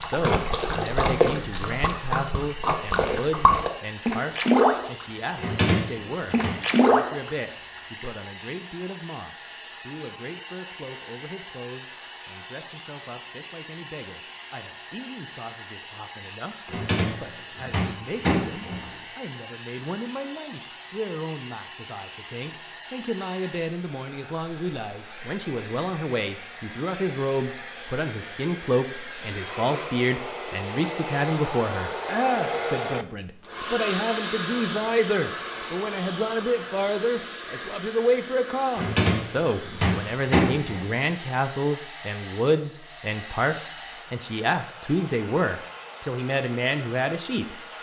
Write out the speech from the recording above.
So, whenever they came to grand castles and woods and parks, and she asked who they were, after a bit, he put on a great beard of moss, threw a great fur cloak over his clothes, and dressed himself up just like any beggar. I have eaten sausages often enough, but as to making them, I never made one in my life. We're our own masters, I should think, and can lie abed in the morning as long as we like. When she was well on her way, he threw off his robes, put on his skin cloak and his false beard, and reached the cabin before her. Ah, said Gudbrand, but I haven't the goose either. But when I had gone a bit farther, I fluttered away for a cough. So, whenever they came to grand castles and woods and parks, and she asked whose they were, till he met a man who had a sheep,